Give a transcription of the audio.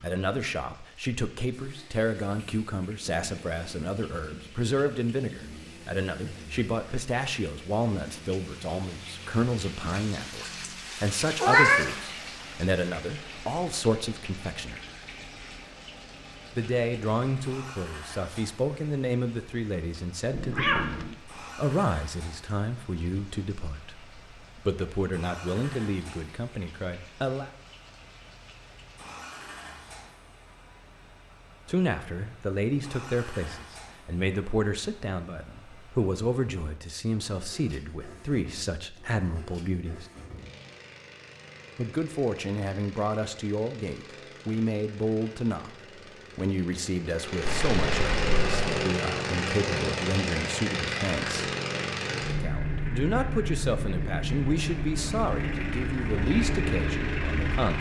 At another shop, she took capers, tarragon, cucumber, sassafras, and other herbs preserved in vinegar. At another, she bought pistachios, walnuts, filberts, almonds, kernels of pineapple, and such other foods. And at another, all sorts of confectionery. The day drawing to a close, Safie spoke in the name of the three ladies and said to the queen, "Arise, it is time for you to depart." But the porter, not willing to leave good company, cried, "Alas!" Soon after, the ladies took their places and made the porter sit down by them, who was overjoyed to see himself seated with three such admirable beauties. But good fortune having brought us to your gate, we made bold to knock. When you received us with so much kindness that we are incapable of rendering suitable thanks. The Count, do not put yourself in a passion. We should be sorry to give you the least occasion on the contrary.